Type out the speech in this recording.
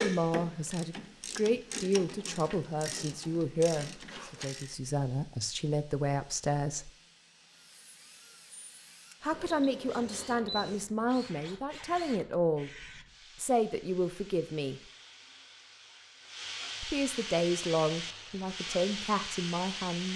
Law has had a great deal to trouble her since you were here, said Lady Susanna as she led the way upstairs. How could I make you understand about Miss Mildmay without telling it all? Say that you will forgive me. Here's the days long, like a tame cat in my hand.